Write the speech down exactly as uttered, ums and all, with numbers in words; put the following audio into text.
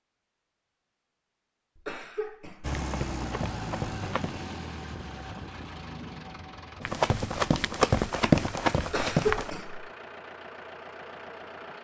(no speech)